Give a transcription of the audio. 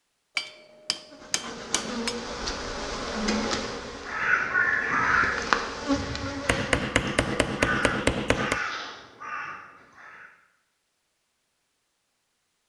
(no speech)